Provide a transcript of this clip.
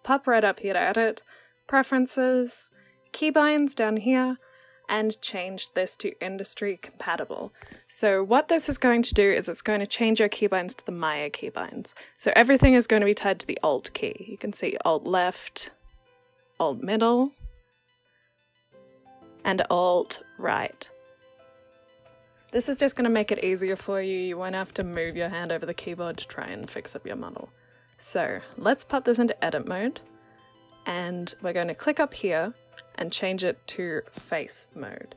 pop right up here to edit, preferences, keybinds down here, and change this to industry compatible. So what this is going to do is it's going to change your keybinds to the Maya keybinds. So everything is going to be tied to the Alt key. You can see Alt left, Alt middle, and Alt right. This is just going to make it easier for you. You won't have to move your hand over the keyboard to try and fix up your model. So let's pop this into edit mode, and we're going to click up here and change it to face mode.